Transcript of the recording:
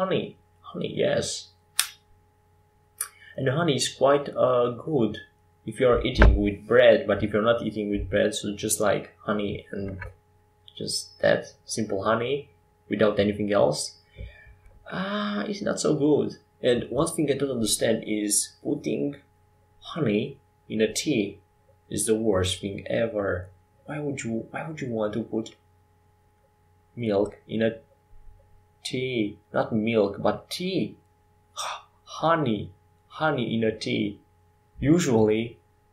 honey, yes. And honey is quite good if you're eating with bread, but if you're not eating with bread, so just like honey and just that simple honey without anything else, it's not so good. And one thing I don't understand is putting honey in a tea is the worst thing ever. Why would you want to put milk in a tea? Not milk, but tea. Honey in a tea. Usually